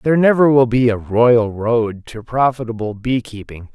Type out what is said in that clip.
There never will be a royal road to profitable beekeeping.